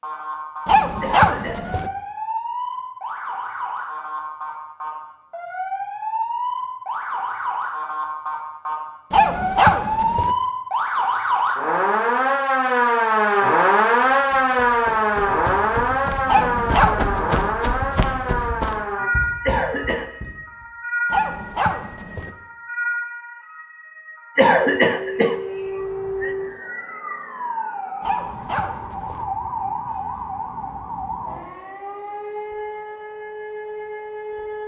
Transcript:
(no speech)